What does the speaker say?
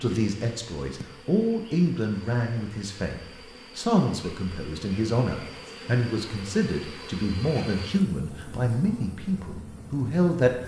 To these exploits all England rang with his fame. Songs were composed in his honour, and he was considered to be more than human by many people who held that